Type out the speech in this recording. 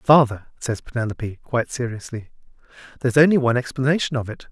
"Father," says Penelope, quite seriously, "there's only one explanation of it.